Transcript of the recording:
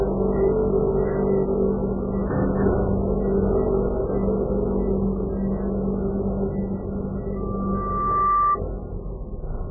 (no speech)